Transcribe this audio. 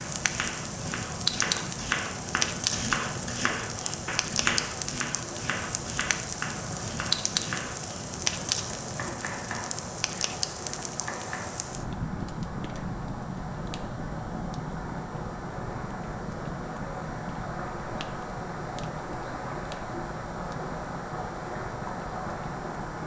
(no speech)